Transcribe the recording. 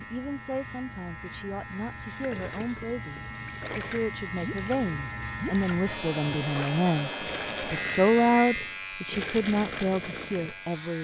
even say sometimes that she ought not to hear her own praises, for fear it should make her vain, and then whisper them behind their hands, but so loud that she could not fail to hear every word.